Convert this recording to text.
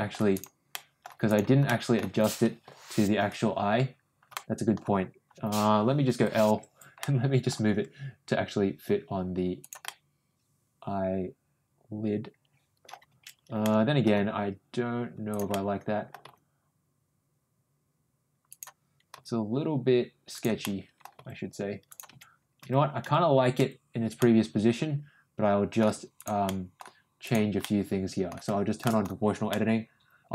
actually, because I didn't actually adjust it to the actual eye. That's a good point. Let me just go L, and let me just move it to actually fit on the eyelid. Then again, I don't know if I like that. It's a little bit sketchy, I should say. You know what? I kind of like it in its previous position, but I'll just change a few things here. So I'll just turn on proportional editing.